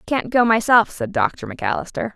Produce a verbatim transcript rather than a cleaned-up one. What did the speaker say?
Can't go myself, said Doctor McAllister.